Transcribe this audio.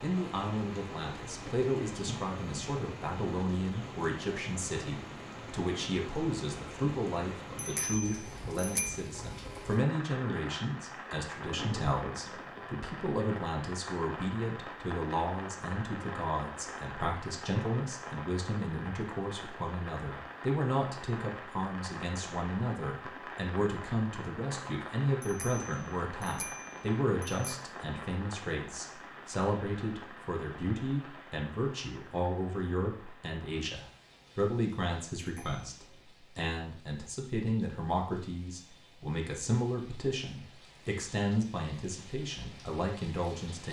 In the island of Atlantis, Plato is describing a sort of Babylonian or Egyptian city, to which he opposes the frugal life of the true Hellenic citizen. For many generations, as tradition tells, the people of Atlantis were obedient to the laws and to the gods, and practiced gentleness and wisdom in their intercourse with one another. They were not to take up arms against one another, and were to come to the rescue if any of their brethren were attacked. They were a just and famous race, celebrated for their beauty and virtue all over Europe and Asia. Readily grants his request, and, anticipating that Hermocrates will make a similar petition, extends by anticipation a like indulgence to